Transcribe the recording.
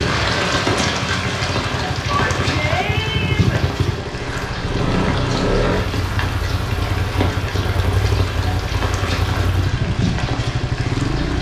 (no speech)